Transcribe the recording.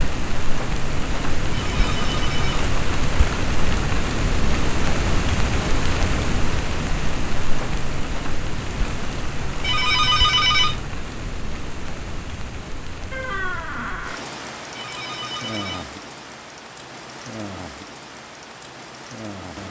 (no speech)